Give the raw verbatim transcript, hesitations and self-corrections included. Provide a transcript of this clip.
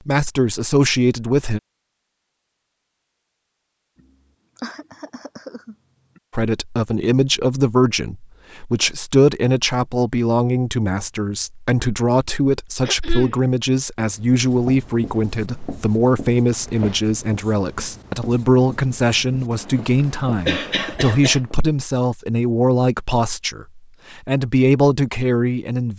masters associated with him. Credit of an image of the Virgin, which stood in a chapel belonging to masters, and to draw to it such pilgrimages as usually frequented the more famous images and relics. That liberal concession was to gain time till he should put himself in a warlike posture, and be able to carry an